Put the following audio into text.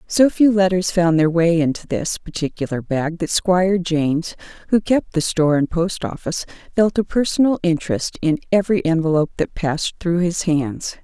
So few letters found their way into this particular bag that Squire Janes, who kept the store and post office, felt a personal interest in every envelope that passed through his hands.